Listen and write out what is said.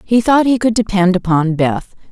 He thought he could depend upon Beth